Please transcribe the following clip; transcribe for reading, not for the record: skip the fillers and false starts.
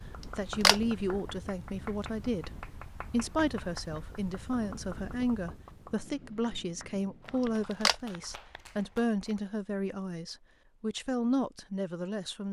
that you believe you ought to thank me for what I did. In spite of herself, in defiance of her anger, the thick blushes came all over her face and burnt into her very eyes, which fell not, nevertheless, from